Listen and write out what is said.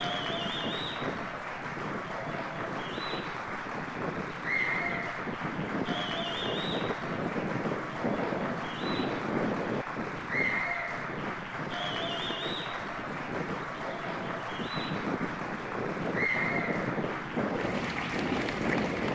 (no speech)